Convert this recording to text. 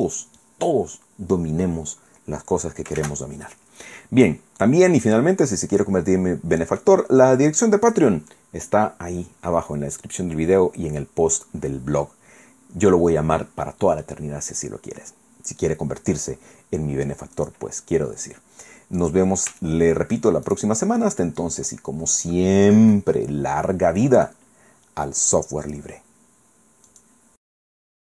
todos dominemos las cosas que queremos dominar. Bien, también y finalmente, si se quiere convertir en mi benefactor, la dirección de Patreon está ahí abajo en la descripción del video y en el post del blog. Yo lo voy a amar para toda la eternidad si así lo quieres. Si quiere convertirse en mi benefactor, pues quiero decir. Nos vemos, le repito, la próxima semana. Hasta entonces y como siempre, larga vida al software libre.